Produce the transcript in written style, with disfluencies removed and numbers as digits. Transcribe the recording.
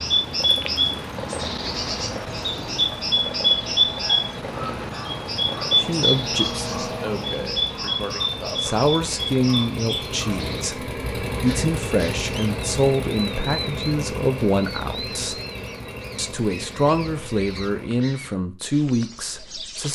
Of gypsy. Okay, recording stop. Sour skim milk cheese, eaten fresh and sold in packages of 1 ounce. To a stronger flavor in from 2 weeks